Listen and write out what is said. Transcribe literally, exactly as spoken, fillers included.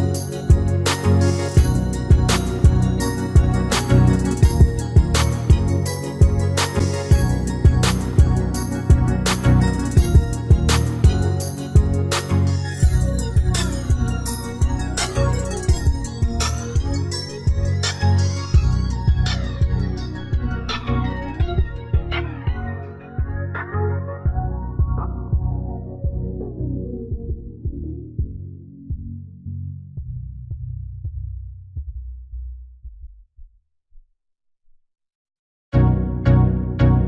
(no speech)